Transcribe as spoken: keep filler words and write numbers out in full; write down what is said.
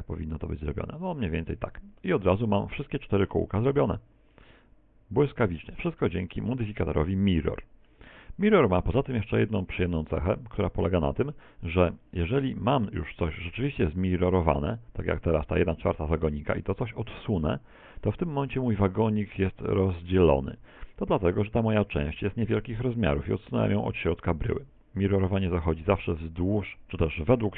powinno to być zrobione. No mniej więcej tak. I od razu mam wszystkie cztery kółka zrobione. Błyskawicznie. Wszystko dzięki modyfikatorowi Mirror. Mirror ma poza tym jeszcze jedną przyjemną cechę, która polega na tym, że jeżeli mam już coś rzeczywiście zmirrorowane, tak jak teraz ta jedna czwarta wagonika i to coś odsunę, to w tym momencie mój wagonik jest rozdzielony. To dlatego, że ta moja część jest niewielkich rozmiarów i odsunąłem ją od środka bryły. Mirrorowanie zachodzi zawsze wzdłuż, czy też według